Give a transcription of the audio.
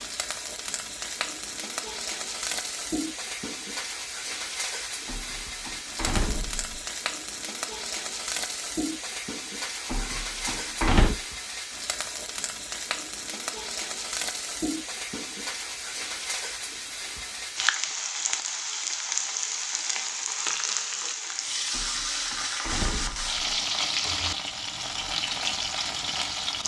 (no speech)